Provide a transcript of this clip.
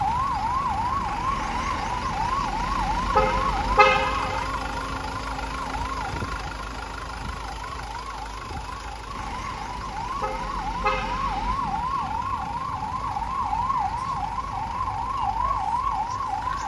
(no speech)